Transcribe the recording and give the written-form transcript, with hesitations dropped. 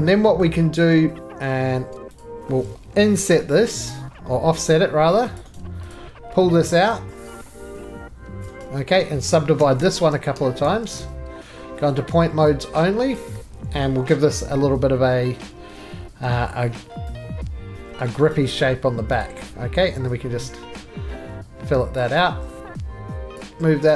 And then what we can do, and we'll inset this, or offset it rather, pull this out, okay, and subdivide this one a couple of times. Go into point modes only, and we'll give this a little bit of a grippy shape on the back, okay, and then we can just fill that out, move that